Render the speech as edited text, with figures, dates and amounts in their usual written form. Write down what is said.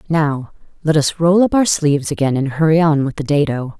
Now, let us roll up our sleeves again and hurry on with the dado.